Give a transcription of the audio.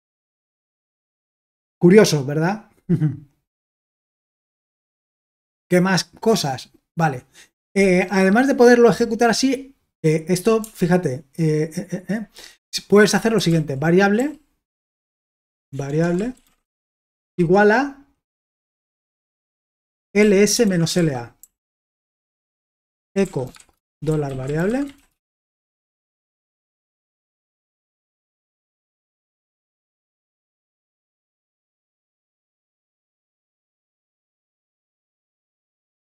Curioso, ¿verdad? ¿Qué más cosas? Vale. Además de poderlo ejecutar así, esto, fíjate, puedes hacer lo siguiente. Variable igual a ls-la. Echo $variable.